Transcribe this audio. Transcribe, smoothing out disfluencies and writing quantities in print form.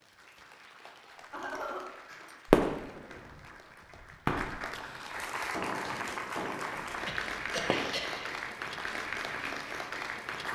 (no speech)